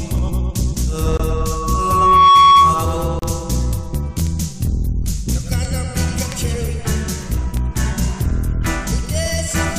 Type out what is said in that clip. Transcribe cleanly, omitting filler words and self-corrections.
(no speech)